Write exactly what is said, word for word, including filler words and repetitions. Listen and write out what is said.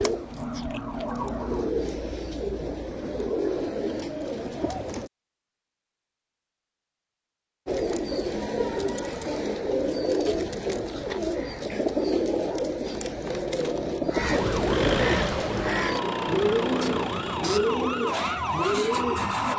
(no speech)